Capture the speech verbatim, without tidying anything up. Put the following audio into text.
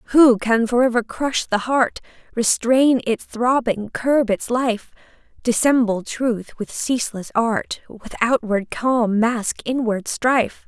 Who can forever crush the heart, restrain its throbbing, curb its life, dissemble truth with ceaseless art, with outward calm mask inward strife?